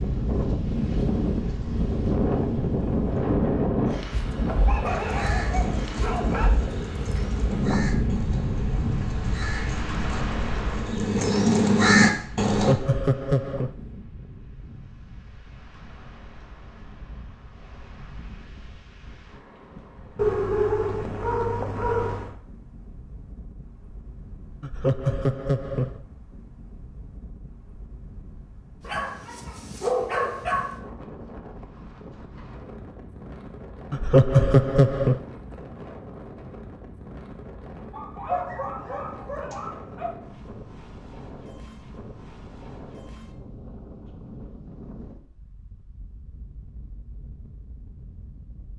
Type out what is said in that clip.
(no speech)